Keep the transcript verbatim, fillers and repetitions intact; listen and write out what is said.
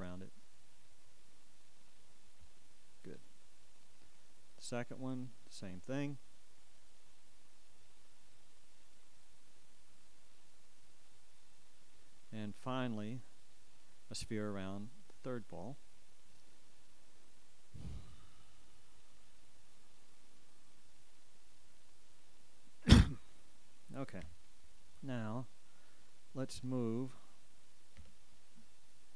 around it. Good. The second one, same thing. And finally, a sphere around the third ball. Okay, now let's move